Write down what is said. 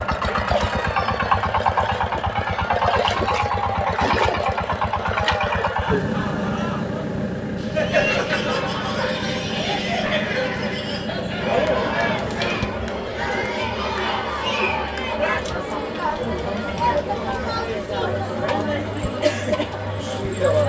(no speech)